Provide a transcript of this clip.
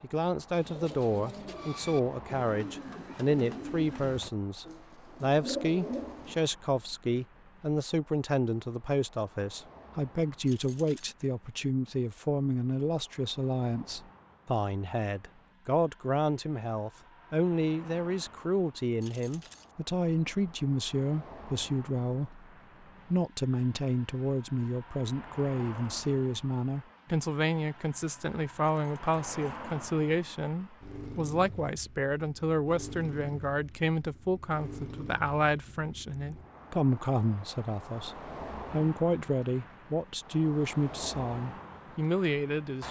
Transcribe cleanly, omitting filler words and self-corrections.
He glanced out of the door and saw a carriage, and in it 3 persons: Laevsky, Sheshkovsky, and the superintendent of the post office. "I begged you to wait the opportunity of forming an illustrious alliance." "Fine head! God grant him health. Only there is cruelty in him." "But I entreat you, monsieur," pursued Raoul, "not to maintain towards me your present grave and serious manner." Pennsylvania, consistently following a policy of conciliation, was likewise spared until her western vanguard came into full conflict with the allied French in it. "Come, come," said Athos, "I am quite ready. What do you wish me to sign?" Humiliated, it is